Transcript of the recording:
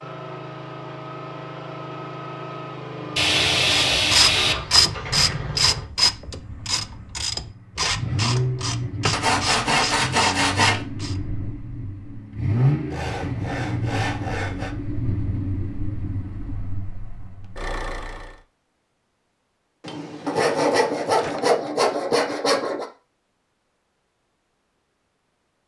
(no speech)